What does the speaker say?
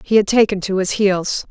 He had taken to his heels.